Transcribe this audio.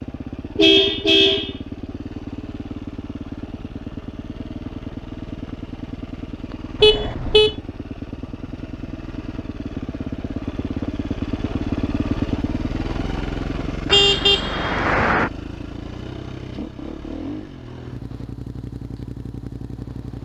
(no speech)